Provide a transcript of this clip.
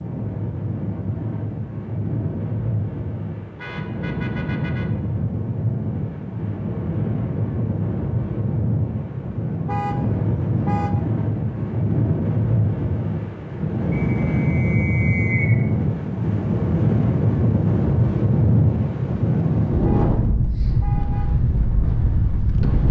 (no speech)